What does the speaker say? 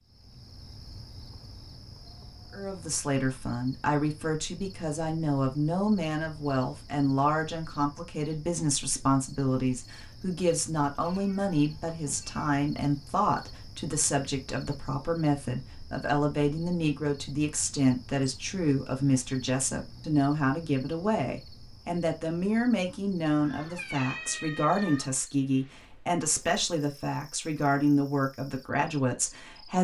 Of the Slater Fund I refer to because I know of no man of wealth and large and complicated business responsibilities who gives not only money but his time and thought to the subject of the proper method of elevating the Negro to the extent that is true of Mr. Jessup, to know how to give it away, and that the mere making known of the facts regarding Tuskegee, and especially the facts regarding the work of the graduates,